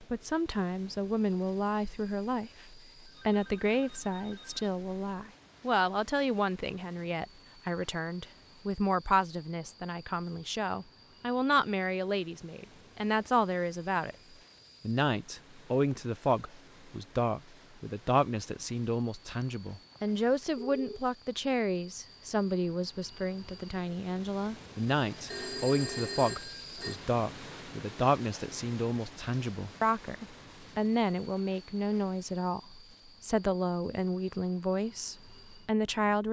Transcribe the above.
But sometimes a woman will lie through her life, and at the graveside still will lie." "Well, I'll tell you one thing, Henriette," I returned, with more positiveness than I commonly show. "I will not marry a lady's maid, and that's all there is about it." The night, owing to the fog, was dark, with a darkness that seemed almost tangible. "And Joseph wouldn't pluck the cherries," somebody was whispering to the tiny Angela. The night, owing to the fog, was dark, with a darkness that seemed almost tangible. "Rocker, and then it will make no noise at all," said the low and wheedling voice, and the child